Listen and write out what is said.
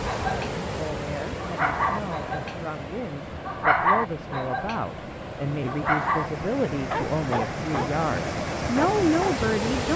Cold air can smell and strong winds that blow the snow about and may reduce visibility to only a few yards. No, no, Bertie,